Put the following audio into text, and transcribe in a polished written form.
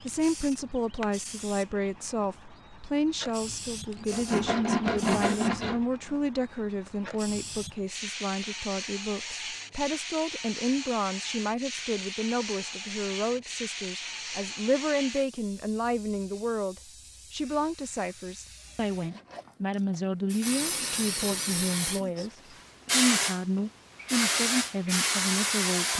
The same principle applies to the library itself. Plain shelves filled with good editions and good bindings are more truly decorative than ornate bookcases lined with tawdry books. Pedestaled and in bronze, she might have stood with the noblest of her heroic sisters, as liver and bacon enlivening the world. She belonged to ciphers. They went, Mademoiselle d'Olivier to report to her employers, and the Cardinal, in a 7/7 of an